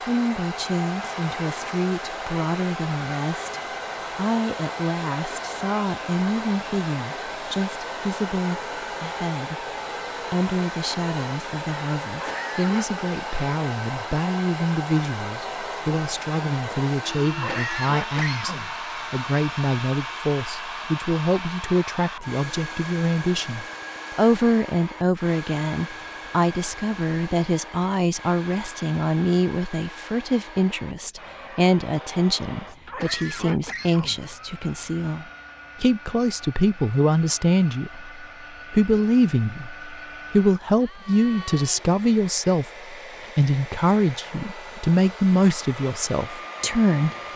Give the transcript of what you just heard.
Coming by chance into a street broader than the rest, I at last saw a moving figure just visible ahead, under the shadows of the houses. There is a great power in the battle of individuals who are struggling for the achievement of high aims, a great magnetic force which will help you to attract the object of your ambition. Over and over again, I discover that his eyes are resting on me with a furtive interest and attention which he seems anxious to conceal. Keep close to people who understand you, who believe in you, who will help you to discover yourself and encourage you to make the most of yourself. Turn